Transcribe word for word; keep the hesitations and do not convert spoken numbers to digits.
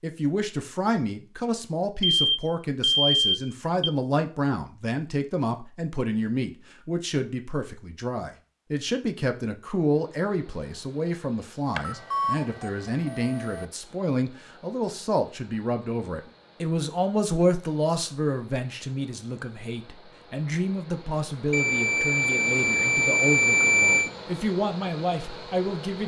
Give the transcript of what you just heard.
If you wish to fry meat, cut a small piece of pork into slices and fry them a light brown, then take them up and put in your meat, which should be perfectly dry. It should be kept in a cool, airy place away from the flies, and if there is any danger of it spoiling, a little salt should be rubbed over it. It was almost worth the loss of her revenge to meet his look of hate, and dream of the possibility of turning it later into the old look of love. If you want my life, I will give it